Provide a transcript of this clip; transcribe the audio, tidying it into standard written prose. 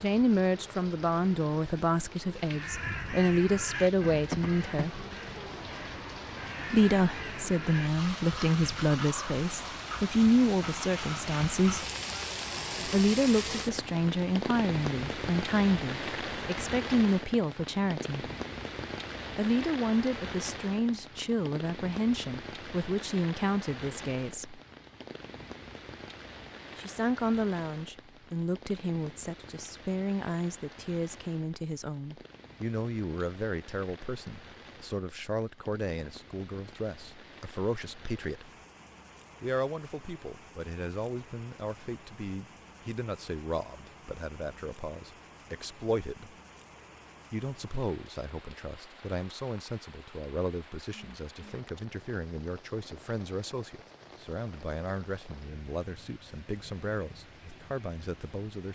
Jane emerged from the barn door with a basket of eggs, and Alida sped away to meet her. "Lida," said the man, lifting his bloodless face, "if you knew all the circumstances—" Alida looked at the stranger inquiringly and kindly, expecting an appeal for charity. Alida wondered at the strange chill of apprehension with which she encountered this gaze. She sank on the lounge and looked at him with such despairing eyes that tears came into his own. "You know you were a very terrible person, a sort of Charlotte Corday in a schoolgirl's dress, a ferocious patriot. We are a wonderful people, but it has always been our fate to be," he did not say robbed, but added after a pause, "exploited. You don't suppose, I hope and trust, that I am so insensible to our relative positions as to think of interfering in your choice of friends or associates, surrounded by an armed retinue in leather suits and big sombreros, with carbines at the bows of their